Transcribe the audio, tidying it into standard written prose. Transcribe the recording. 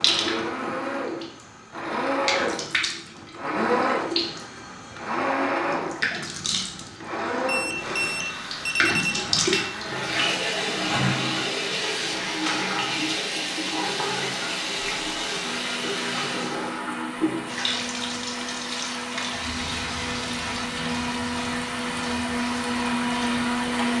(no speech)